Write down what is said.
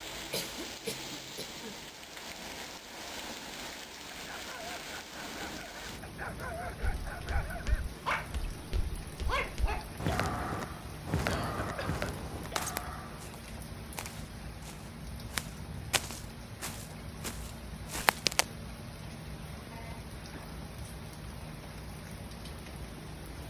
(no speech)